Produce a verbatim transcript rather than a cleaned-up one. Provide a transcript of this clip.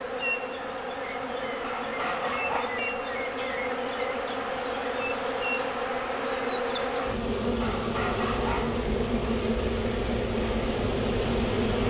(no speech)